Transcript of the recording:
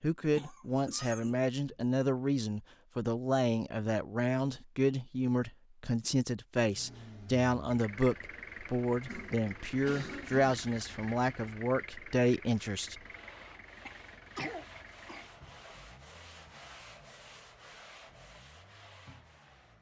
Who could once have imagined another reason for the laying of that round, good-humored, contented face down on the book board than pure drowsiness from lack of work-day interest?